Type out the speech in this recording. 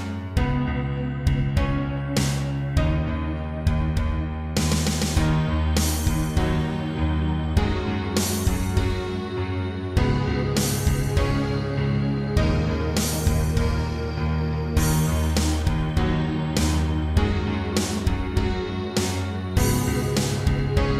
(no speech)